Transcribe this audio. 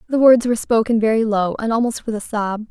The words were spoken very low and almost with a sob.